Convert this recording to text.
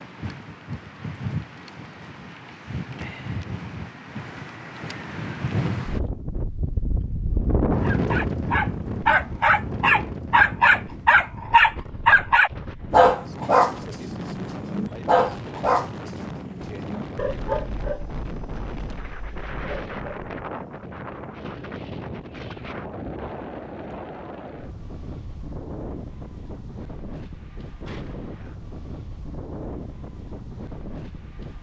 So this is our bypass area.